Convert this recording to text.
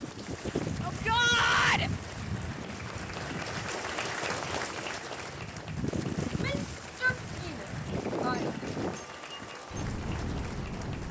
Oh, God! Mr. Penis.